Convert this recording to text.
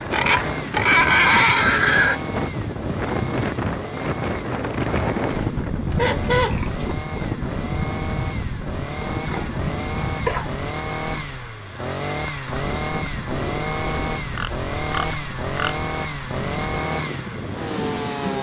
(no speech)